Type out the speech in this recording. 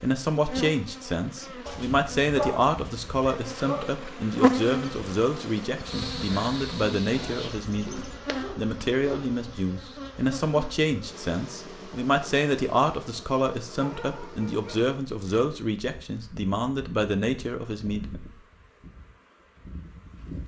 In a somewhat changed sense, we might say that the art of the scholar is summed up in the observance of those rejections demanded by the nature of his medium, the material he must use. In a somewhat changed sense, we might say that the art of the scholar is summed up in the observance of those rejections demanded by the nature of his medium.